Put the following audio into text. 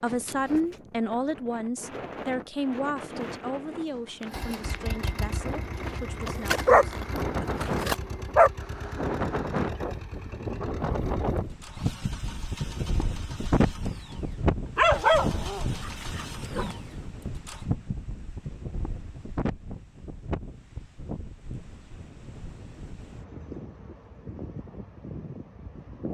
Of a sudden, and all at once, there came wafted over the ocean from the strange vessel, which was now closing.